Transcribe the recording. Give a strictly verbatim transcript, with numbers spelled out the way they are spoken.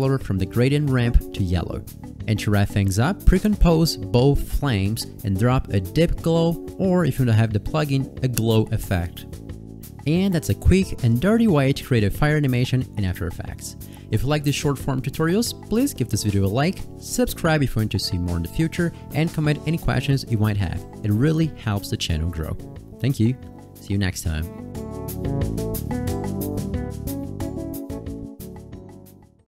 color from the gradient ramp to yellow. And to wrap things up, pre-compose both flames and drop a dip glow, or if you don't have the plugin, a glow effect. And that's a quick and dirty way to create a fire animation in After Effects. If you like these short form tutorials, please give this video a like, subscribe if you want to see more in the future, and comment any questions you might have. It really helps the channel grow. Thank you. See you next time.